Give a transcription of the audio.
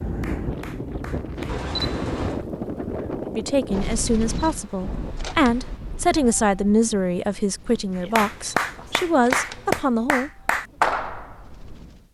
be taken as soon as possible, and, setting aside the misery of his quitting their box, she was, upon the whole,